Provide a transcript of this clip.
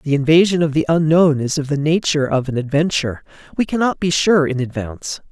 The invasion of the unknown is of the nature of an adventure. We cannot be sure in advance.